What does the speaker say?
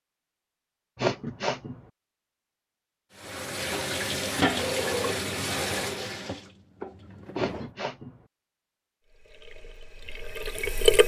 (no speech)